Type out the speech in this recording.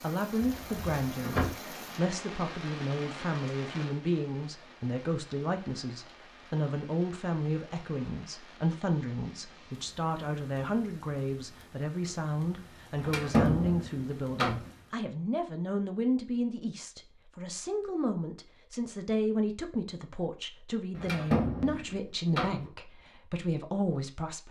A labyrinth of grandeur, less the property of an old family of human beings and their ghostly likenesses, than of an old family of echoings and thunderings which start out of their 100 graves at every sound and go resounding through the building. I have never known the wind to be in the east for a single moment since the day when he took me to the porch to read the name. Not rich in the bank, but we have always prospered.